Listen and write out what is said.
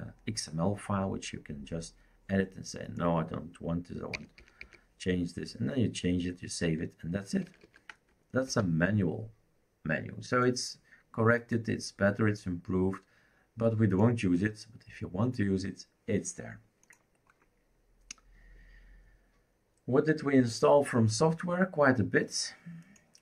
XML file, which you can just edit and say, no, I don't want this, I want to change this, and then you change it, you save it, and that's it. That's a manual menu. So it's corrected, it's better, it's improved, but we won't use it. But if you want to use it, it's there. What did we install from software? Quite a bit.